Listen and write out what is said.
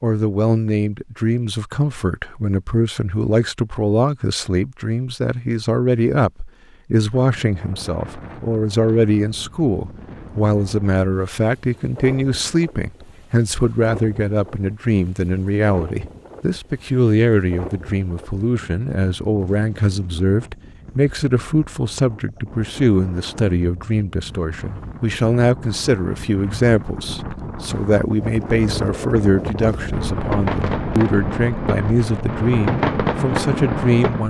or the well-named dreams of comfort, when a person who likes to prolong his sleep dreams that he's already up, is washing himself, or is already in school, while as a matter of fact he continues sleeping, hence would rather get up in a dream than in reality. This peculiarity of the dream of pollution, as O. Rank has observed, makes it a fruitful subject to pursue in the study of dream distortion. We shall now consider a few examples, so that we may base our further deductions upon them. Food or drink by means of the dream. From such a dream one